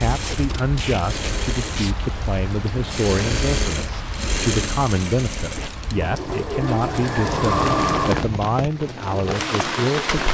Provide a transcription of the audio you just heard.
perhaps be unjust to dispute the claim of the historian's estimates to the common benefit, yet it cannot be dissembled that the mind of Alaric was ill prepared